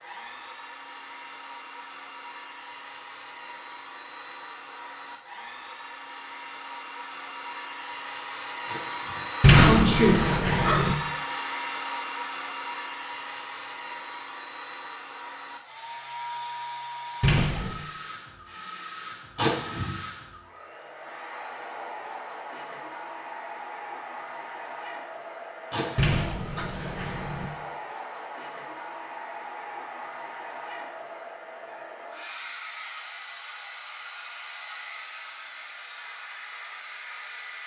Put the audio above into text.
Country.